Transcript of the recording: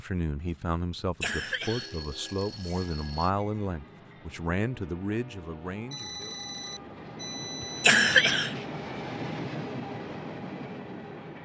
afternoon he found himself at the foot of a slope more than a mile in length, which ran to the ridge of a range of hills.